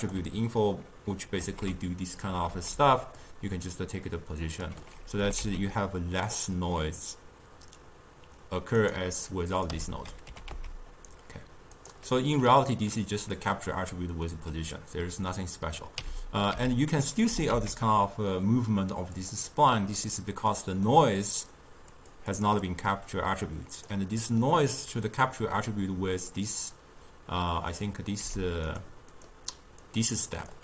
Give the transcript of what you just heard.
attribute info, which basically do this kind of stuff. You can just take the position so that you have less noise occur as without this node. Okay, so in reality, this is just the capture attribute with position. There is nothing special. And you can still see all this kind of movement of this spline. This is because the noise has not been capture attributes, and this noise should capture attribute with this. I think this step.